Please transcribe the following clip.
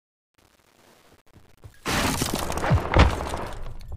(no speech)